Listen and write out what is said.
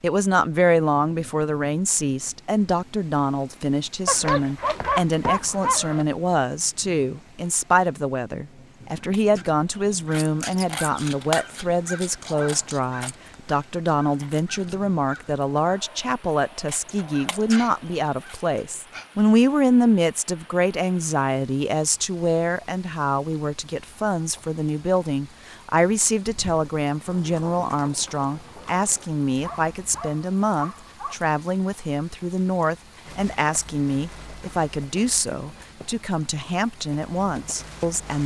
It was not very long before the rain ceased, and Dr. Donald finished his sermon, and an excellent sermon it was, too, in spite of the weather. After he had gone to his room and had gotten the wet threads of his clothes dry, Dr. Donald ventured the remark that a large chapel at Tuskegee would not be out of place. When we were in the midst of great anxiety as to where and how we were to get funds for the new building, I received a telegram from General Armstrong asking me if I could spend a month traveling with him through the North and asking me, if I could do so, to come to Hampton at once. And